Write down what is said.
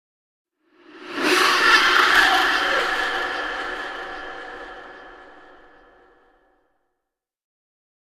(no speech)